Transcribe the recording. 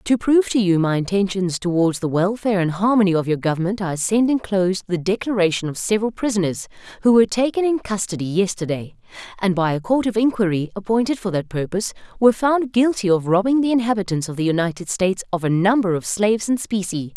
To prove to you my intentions towards the welfare and harmony of your government, I send enclosed the declaration of several prisoners who were taken in custody yesterday, and by a court of inquiry appointed for that purpose, were found guilty of robbing the inhabitants of the United States of a number of slaves and specie,